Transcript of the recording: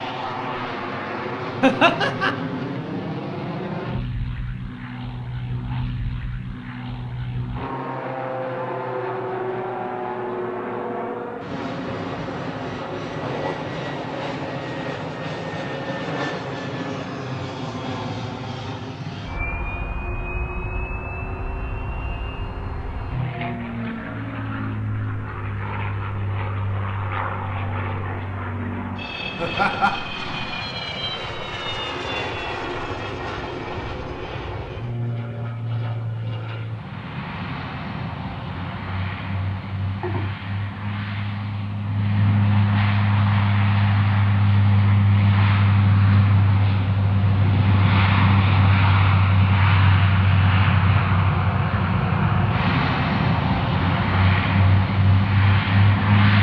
(no speech)